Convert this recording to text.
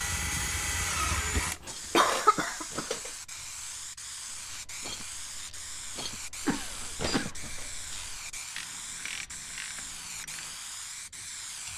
(no speech)